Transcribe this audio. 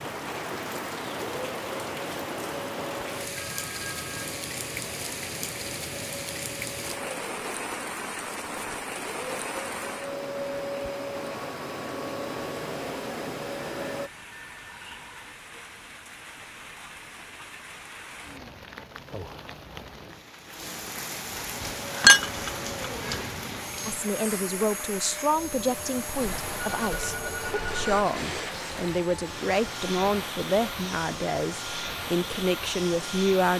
The end of his rope to a strong projecting point of ice. Sean, and there was a great demand for that nowadays in connection with new